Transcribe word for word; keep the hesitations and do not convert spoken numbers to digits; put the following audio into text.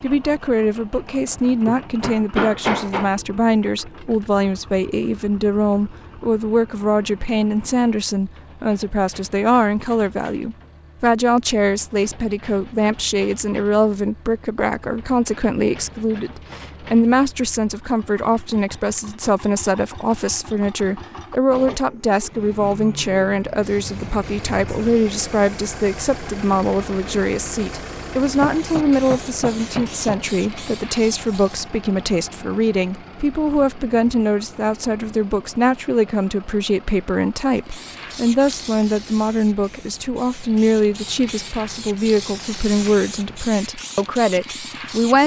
To be decorative, a bookcase need not contain the productions of the master binders, old volumes by Yves de Rome, or the work of Roger Payne and Sanderson, unsurpassed as they are in color value. Fragile chairs, lace petticoat, lampshades, and irrelevant bric-a-brac are consequently excluded, and the master's sense of comfort often expresses itself in a set of office furniture, a roller-top desk, a revolving chair, and others of the puffy type already described as the accepted model of a luxurious seat. It was not until the middle of the seventeenth century that the taste for books became a taste for reading. People who have begun to notice the outside of their books naturally come to appreciate paper and type, and thus learn that the modern book is too often merely the cheapest possible vehicle for putting words into print. No credit. We went